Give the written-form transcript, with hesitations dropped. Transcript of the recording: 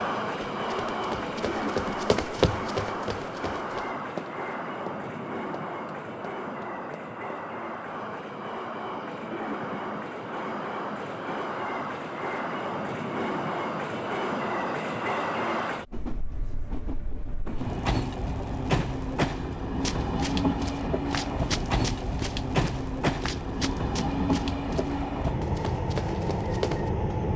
(no speech)